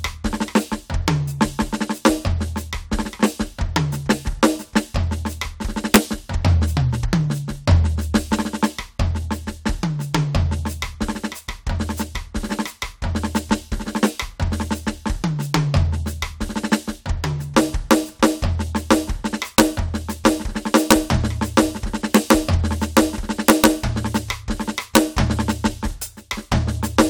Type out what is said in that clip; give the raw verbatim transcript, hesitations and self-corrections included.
(no speech)